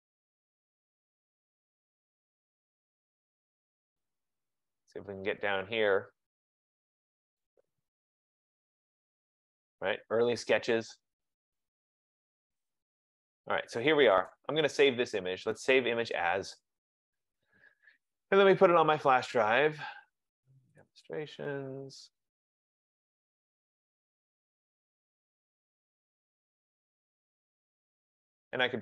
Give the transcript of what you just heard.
See if we can get down here. Right, early sketches. All right, so here we are. I'm going to save this image. Let's save image as. And let me put it on my flash drive. Demonstrations. And I can